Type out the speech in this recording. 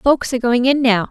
Folks are going in now.